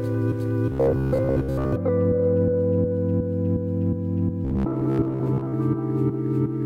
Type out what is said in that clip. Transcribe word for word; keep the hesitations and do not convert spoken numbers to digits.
(no speech)